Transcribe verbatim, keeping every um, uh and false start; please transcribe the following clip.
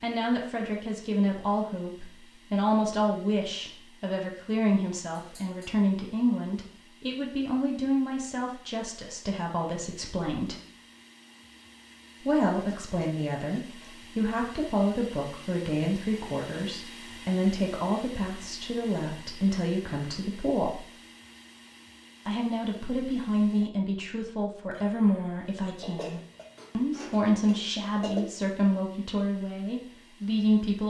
And now that Frederick has given up all hope and almost all wish of ever clearing himself and returning to England, it would be only doing myself justice to have all this explained. Well, explained the other, you have to follow the book for a day and three quarters, and then take all the paths to the left until you come to the pool. I have now to put it behind me and be truthful forevermore if I can, or in some shabby circumlocutory way, leading people